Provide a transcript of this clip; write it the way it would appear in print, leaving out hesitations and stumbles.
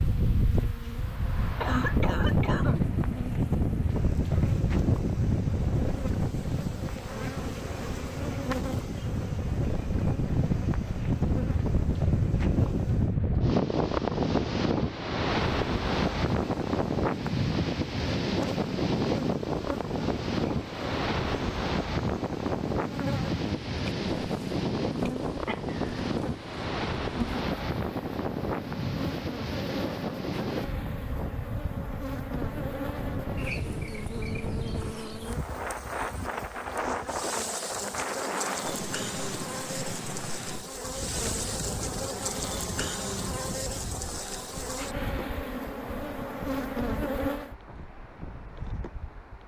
(no speech)